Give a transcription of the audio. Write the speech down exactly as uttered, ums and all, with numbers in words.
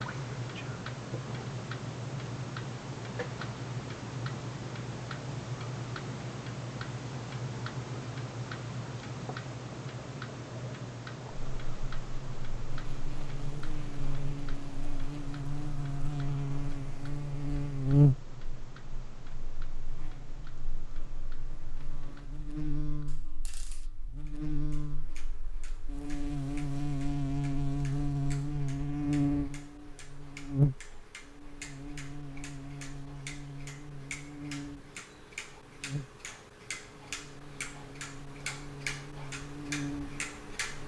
(no speech)